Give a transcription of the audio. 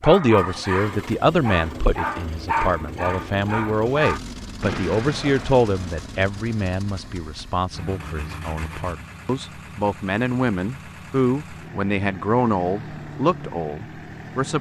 told the overseer that the other man put it in his apartment while the family were away. But the overseer told him that every man must be responsible for his own apartment. Both men and women who, when they had grown old, looked old, were